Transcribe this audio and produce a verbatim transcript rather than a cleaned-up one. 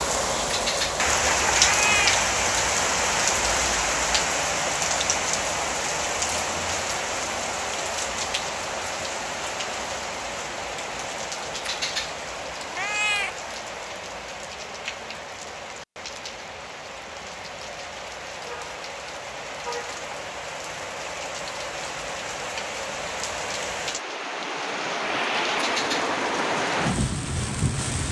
(no speech)